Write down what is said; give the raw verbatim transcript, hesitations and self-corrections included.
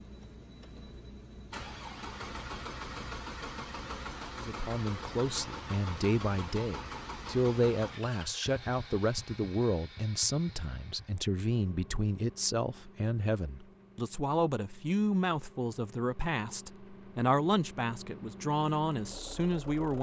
upon them closely and day by day, till they at last shut out the rest of the world and sometimes intervene between itself and heaven. To swallow but a few mouthfuls of the repast, and our lunch basket was drawn on as soon as we were